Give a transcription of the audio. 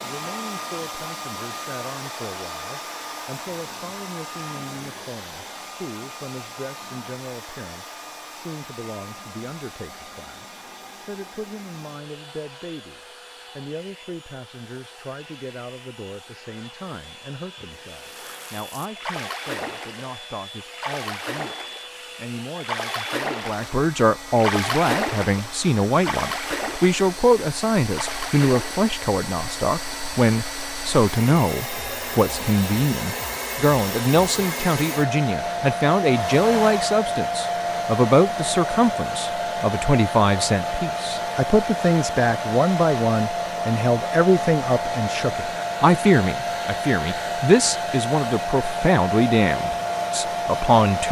remaining four passengers sat on for a while, until a solemn-looking man in the corner, who, from his dress and general appearance, seemed to belong to the undertaker class, said it put him in mind of a dead baby, and the other three passengers tried to get out of the door at the same time and hurt themselves. Now, I can't say that Nostoc is always blue, any more than I can say that blackbirds are always black, having seen a white one. We shall quote a scientist who knew a flesh-colored Nostoc when, so to know, what's convenient. Garland of Nelson County, Virginia, had found a jelly-like substance of about the circumference of a 25-cent piece. I put the things back one by one and held everything up and shook it. I fear me, this is one of the profoundly damned. Upon